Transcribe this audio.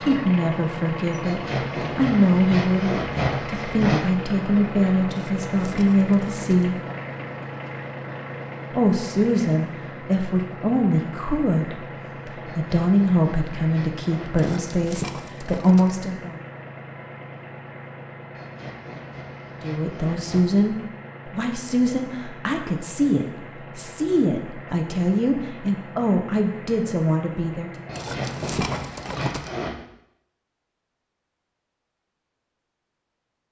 He'd never forgive it. I know he wouldn't. To think I'd taken advantage of his not being able to see. Oh, Susan, if we only could. A dawning hope had come into Keith Burton's face that almost at that. Do it though, Susan? Why, Susan, I could see it. See it, I tell you. And oh, I did so want to be there to